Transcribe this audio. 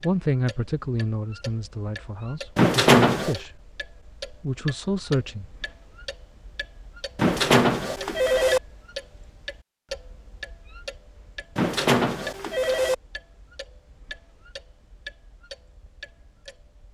One thing I particularly noticed in this delightful house was the fish, which was soul searching.